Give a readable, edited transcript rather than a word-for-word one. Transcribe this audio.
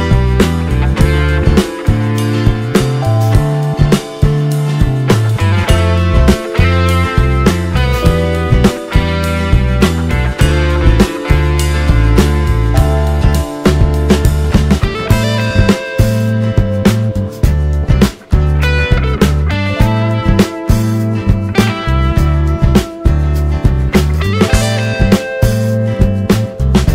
(no speech)